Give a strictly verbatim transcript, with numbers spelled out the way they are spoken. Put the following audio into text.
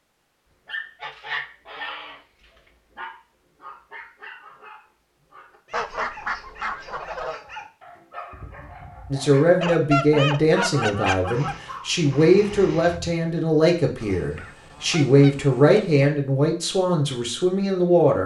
Tsarevna began dancing with Ivan. She waved her left hand and a lake appeared. She waved her right hand and white swans were swimming in the water.